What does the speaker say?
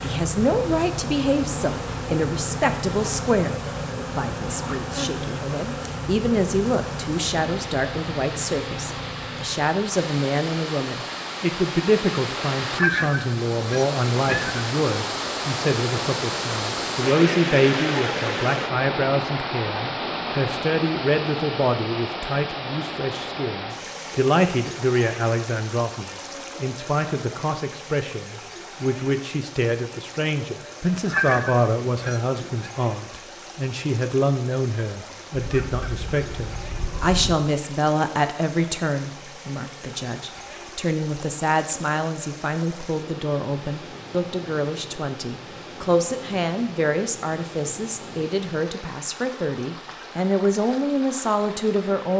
"He has no right to behave so in a respectable square," replied Miss Ruth, shaking her head. Even as he looked, 2 shadows darkened the white surface, the shadows of a man and a woman. "It would be difficult to find 2 sons-in-law more unlike than yours," he said with a troubled smile. "The rosy baby with her black eyebrows and hair, her sturdy red little body with tight goose-flesh skin, delighted Darya Alexandrovna, in spite of the cross expression with which she stared at the stranger. Princess Varvara was her husband's aunt, and she had long known her, but did not respect her. "I shall miss Bella at every turn," remarked the judge, turning with a sad smile as he finally pulled the door open. Looked a girlish 20. Close at hand, various artifices aided her to pass for 30, and it was only in the solitude of her own